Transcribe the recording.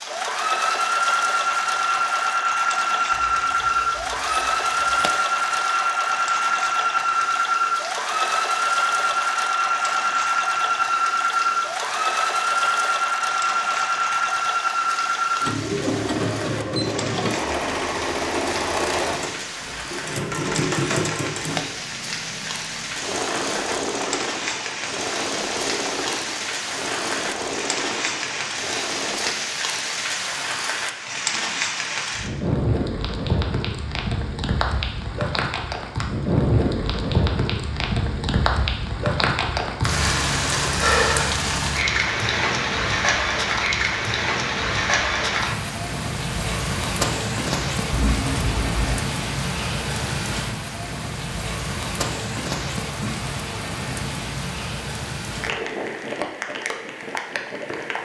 (no speech)